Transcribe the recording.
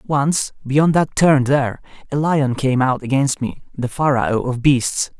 Once, beyond that turn there, a lion came out against me, the Pharaoh of beasts.